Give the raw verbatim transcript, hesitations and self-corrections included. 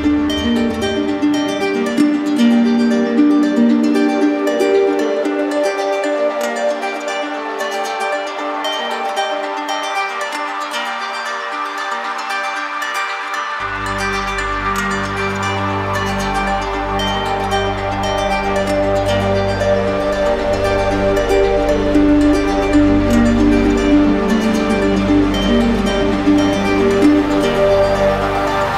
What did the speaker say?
(no speech)